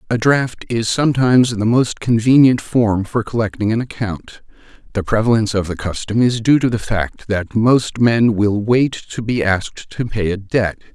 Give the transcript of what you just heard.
A draft is sometimes the most convenient form for collecting an account. The prevalence of the custom is due to the fact that most men will wait to be asked to pay a debt.